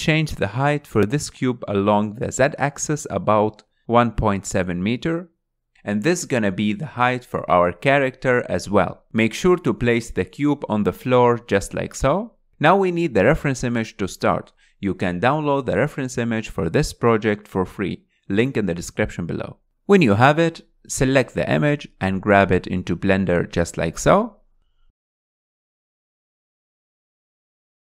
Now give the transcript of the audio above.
change the height for this cube along the z-axis about 1.7 meter. And this is gonna be the height for our character as well. Make sure to place the cube on the floor just like so. Now we need the reference image to start. You can download the reference image for this project for free. Link in the description below. When you have it, select the image and grab it into Blender just like so.